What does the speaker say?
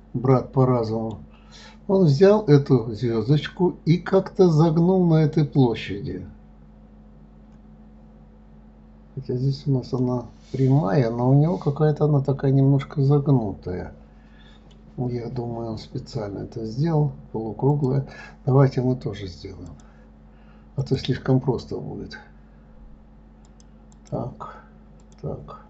брат по разуму, он взял эту звездочку и как-то загнул на этой площади. Хотя здесь у нас она прямая, но у него какая-то она такая немножко загнутая. Я думаю, он специально это сделал, полукруглая. Давайте мы тоже сделаем. А то слишком просто будет. Так, так.